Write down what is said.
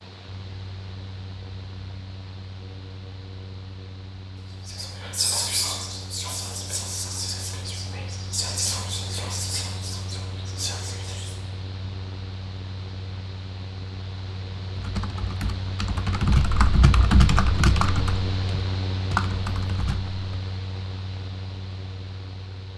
(no speech)